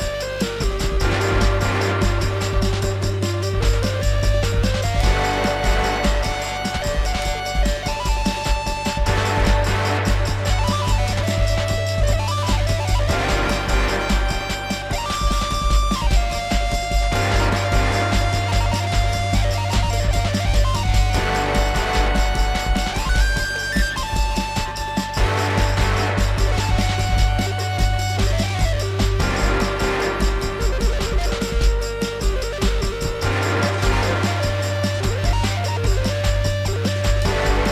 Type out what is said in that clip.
(no speech)